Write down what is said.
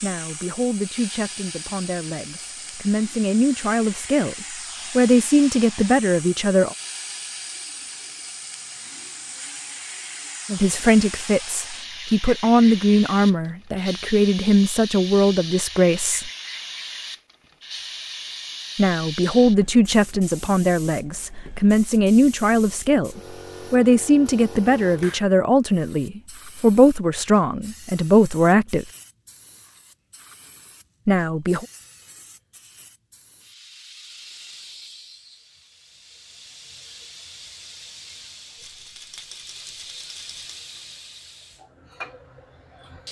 Now behold the two chieftains upon their legs, commencing a new trial of skill, where they seem to get the better of each other. With his frantic fits, he put on the green armor that had created him such a world of disgrace. Now behold the two chieftains upon their legs, commencing a new trial of skill, where they seemed to get the better of each other alternately, for both were strong, and both were active. Now behold...